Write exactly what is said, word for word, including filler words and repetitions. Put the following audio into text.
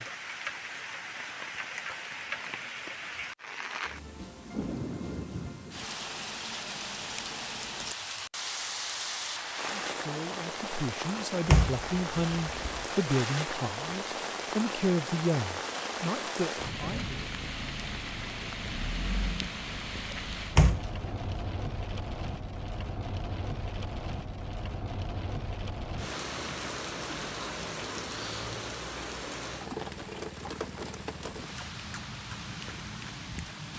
So occupations are the collecting of honey, the building of hives, and the care of the young. Not that I